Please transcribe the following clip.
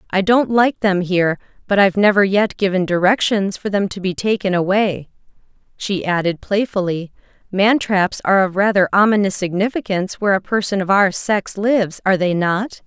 I don't like them here, but I've never yet given directions for them to be taken away." She added playfully, "Man-traps are of rather ominous significance where a person of our sex lives, are they not?"